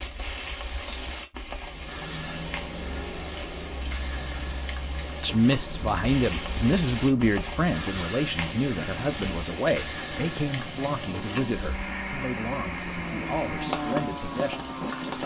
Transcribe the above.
Mist behind him. To Mrs. Bluebeard's friends and relations knew that her husband was away. They came flocking to visit her, and they longed to see all her splendid possessions.